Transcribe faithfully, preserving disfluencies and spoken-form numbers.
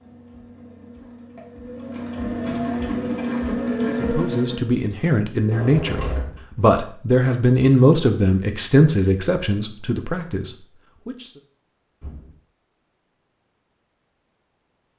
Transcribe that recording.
Supposes to be inherent in their nature, but there have been in most of them extensive exceptions to the practice, which